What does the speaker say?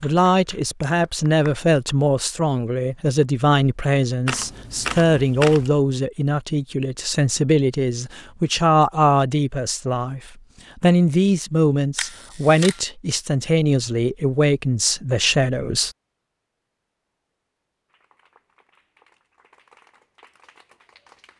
The light is perhaps never felt more strongly as a divine presence, stirring all those inarticulate sensibilities which are our deepest life, than in these moments when it instantaneously awakens the shadows.